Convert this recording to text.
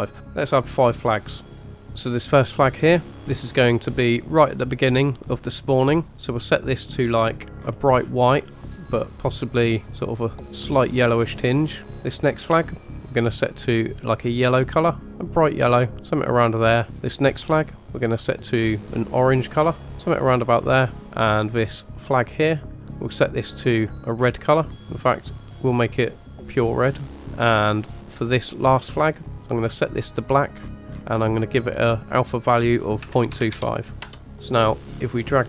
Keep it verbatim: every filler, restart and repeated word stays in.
Let's have five flags. So this first flag here, this is going to be right at the beginning of the spawning. So we'll set this to like a bright white, but possibly sort of a slight yellowish tinge. This next flag, we're going to set to like a yellow colour, a bright yellow, something around there. This next flag, we're going to set to an orange colour, something around about there. And this flag here, we'll set this to a red colour. In fact, we'll make it pure red. And for this last flag, I'm going to set this to black, and I'm going to give it an alpha value of zero point two five. So now, if we drag